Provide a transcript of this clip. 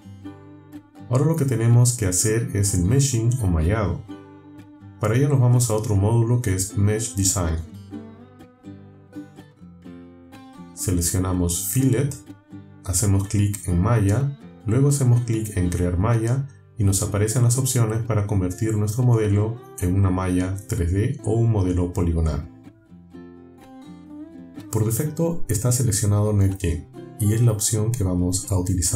Ahora lo que tenemos que hacer es el meshing o mallado. Para ello nos vamos a otro módulo que es Mesh Design. Seleccionamos Fillet, hacemos clic en malla, luego hacemos clic en crear malla y nos aparecen las opciones para convertir nuestro modelo en una malla 3D o un modelo poligonal. Por defecto está seleccionado NetGame y es la opción que vamos a utilizar.